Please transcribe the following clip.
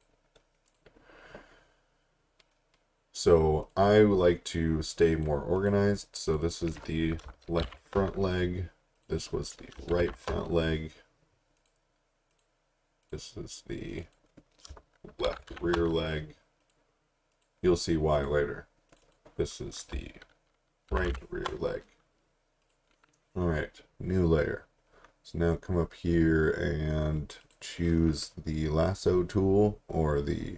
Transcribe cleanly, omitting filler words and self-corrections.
So I like to stay more organized. So this is the left front leg. This was the right front leg. This is the left rear leg. You'll see why later. This is the right rear leg. Alright, new layer. So now come up here and choose the lasso tool or the